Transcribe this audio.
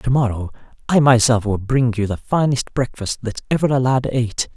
Tomorrow, I myself will bring you the finest breakfast that ever a lad ate.